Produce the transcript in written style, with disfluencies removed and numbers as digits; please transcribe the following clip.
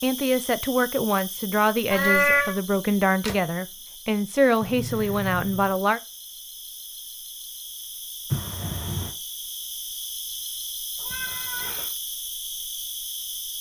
Anthea set to work at once to draw the edges of the broken darn together, and Cyril hastily went out and bought a large...